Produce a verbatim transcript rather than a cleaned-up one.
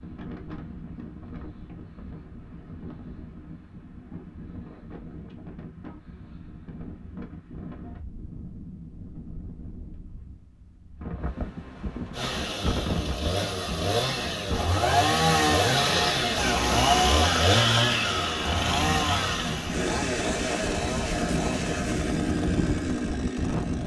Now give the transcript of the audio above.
(no speech)